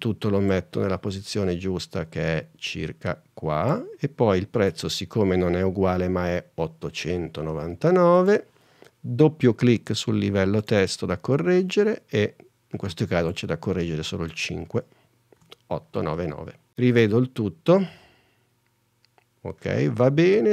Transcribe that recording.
tutto lo metto nella posizione giusta che è circa qua, e poi il prezzo, siccome non è uguale ma è 899, doppio clic sul livello testo da correggere, e in questo caso c'è da correggere solo il 5, 899. Rivedo il tutto, ok, va bene.